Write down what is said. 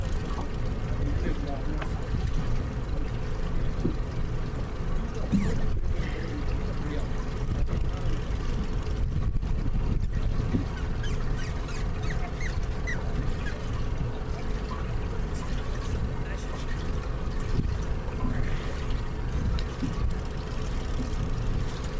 (no speech)